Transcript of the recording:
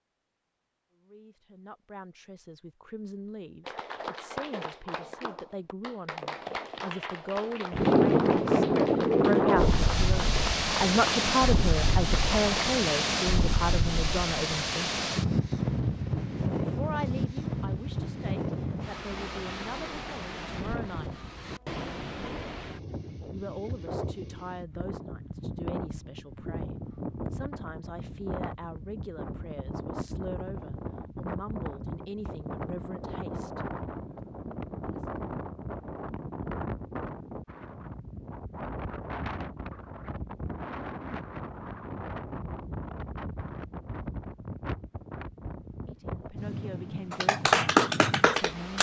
Wreathed her nut-brown tresses with crimson leaves, it seemed, as Peter said, that they grew on her, as if the gold and fragrance broke out in Corona, as much a part of her as the pale halo seemed a part of the Madonna of Inferno. Before I leave you, I wish to state that there will be another performance tomorrow night. We were all of us too tired those nights to do any special praying. Sometimes I fear our regular prayers were slurred over or mumbled in anything but reverent haste. Listen. Pinocchio became very quiet.